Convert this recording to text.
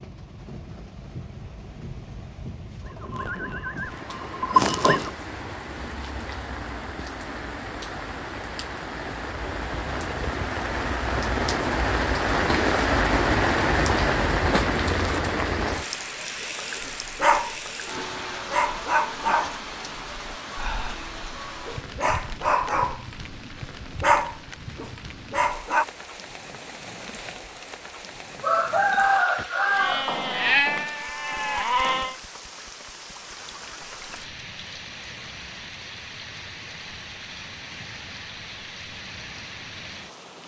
(no speech)